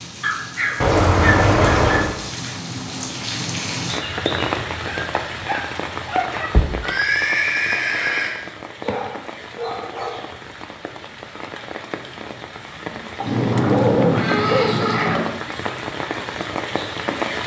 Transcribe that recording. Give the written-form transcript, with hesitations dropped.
(no speech)